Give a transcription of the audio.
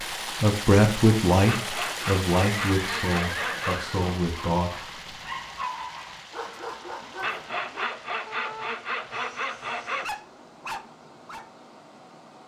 of breath with light, of light with soul, of soul with God.